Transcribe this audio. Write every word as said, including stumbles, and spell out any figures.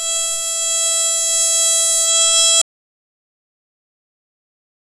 (no speech)